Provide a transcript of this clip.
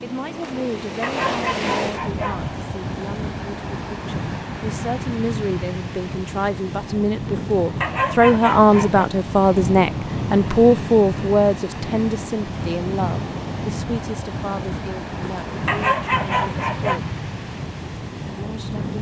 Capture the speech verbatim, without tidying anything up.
It might have moved a very American heart to see the young and beautiful creature, whose certain misery they had been contriving but a minute before, throw her arms about her father's neck, and pour forth words of tender sympathy and love, the sweetest a father's ear can know. And I should have been